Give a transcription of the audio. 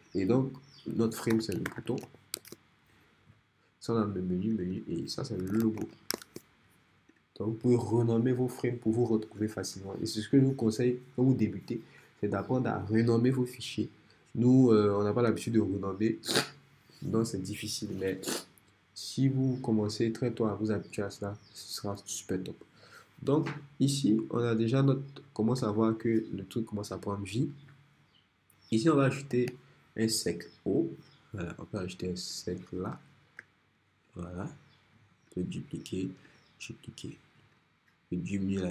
Et donc, notre frame, c'est le bouton. Ça, on a le menu, et ça, c'est le logo. Donc, vous pouvez renommer vos frames pour vous retrouver facilement. Et c'est ce que je vous conseille quand vous débutez, c'est d'apprendre à renommer vos fichiers. Nous, on n'a pas l'habitude de renommer, donc c'est difficile. Mais si vous commencez très tôt à vous habituer à cela, ce sera super top. Donc, ici, on a déjà commence à voir que le truc commence à prendre vie. Ici, on va ajouter un cercle haut. Voilà, on peut ajouter un cercle là. Voilà. On peut dupliquer, et diminuer